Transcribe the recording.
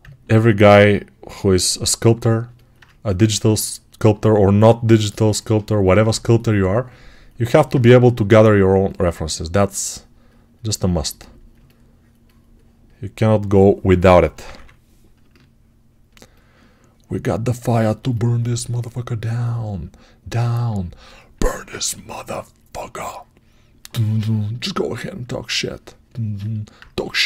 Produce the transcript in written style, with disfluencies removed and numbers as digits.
every guy who is a sculptor, a digital sculptor or not digital sculptor, whatever sculptor you are, you have to be able to gather your own references. That's just a must. You cannot go without it. We got the fire to burn this motherfucker down. Down. Burn this motherfucker. Just go ahead and talk shit. Talk shit.